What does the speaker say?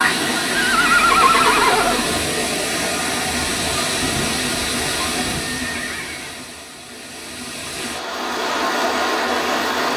(no speech)